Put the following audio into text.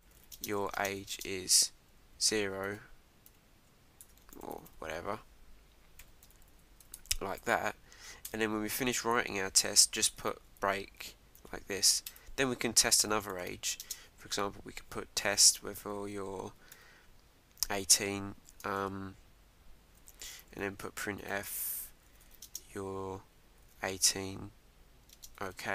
your age is 0 or whatever, like that, and then when we finish writing our test, just put break like this. Then we can test another age. For example, we could put test whether you're 18, and then put printf you're 18, okay.